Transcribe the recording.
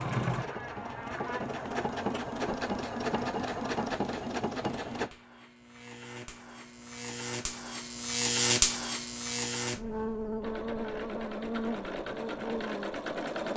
(no speech)